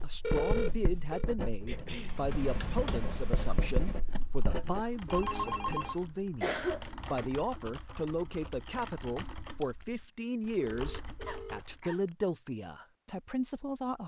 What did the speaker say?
A strong bid had been made by the opponents of assumption for the 5 votes of Pennsylvania by the offer to locate the capital for 15 years at Philadelphia. Her principles are